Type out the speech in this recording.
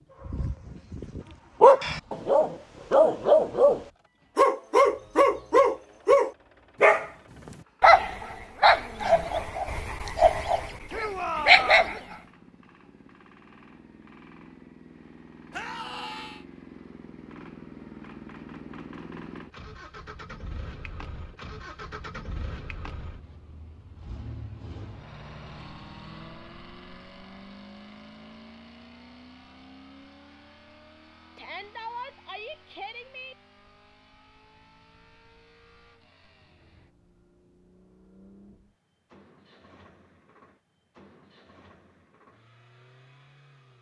$10? Are you kidding me?